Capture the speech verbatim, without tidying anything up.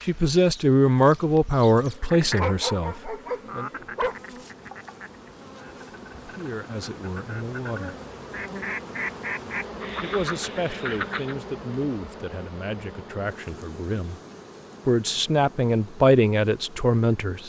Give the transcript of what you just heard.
She possessed a remarkable power of placing herself here, as it were, in the water. It was especially things that moved that had a magic attraction for Grimm. Birds snapping and biting at its tormentors.